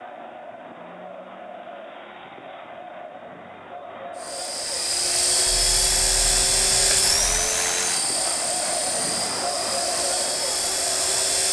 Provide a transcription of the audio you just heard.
(no speech)